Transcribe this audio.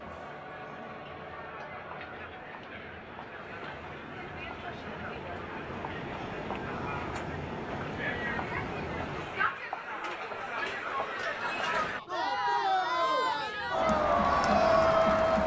(no speech)